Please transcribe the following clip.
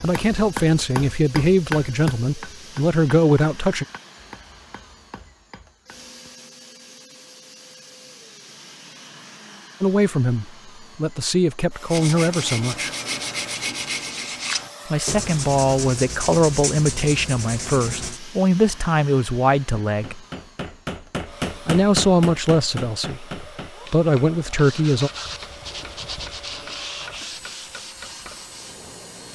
and I can't help fancying if he had behaved like a gentleman and let her go without touching. And away from him, let the sea have kept calling her ever so much. My second ball was a colorable imitation of my first, only this time it was wide to leg. I now saw much less of Elsie, but I went with Turkey as